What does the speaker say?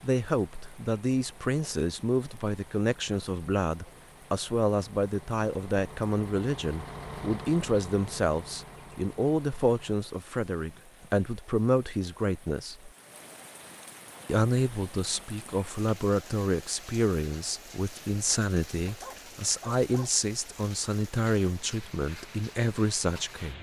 They hoped that these princes, moved by the connections of blood, as well as by the tie of their common religion, would interest themselves in all the fortunes of Frederick and would promote his greatness. Unable to speak of laboratory experience with insanity, as I insist on sanitarium treatment in every such case.